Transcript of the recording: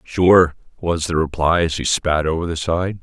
"Sure," was the reply as he spat over the side.